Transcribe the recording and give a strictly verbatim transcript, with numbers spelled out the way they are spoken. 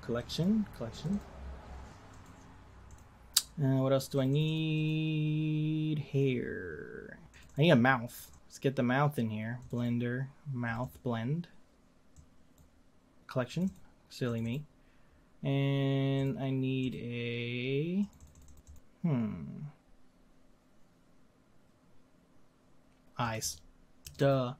Collection, collection. Uh, what else do I need? Hair. I need a mouth. Let's get the mouth in here. Blender, mouth, blend. Collection. Silly me. And I need a... Hmm. Eyes. Duh.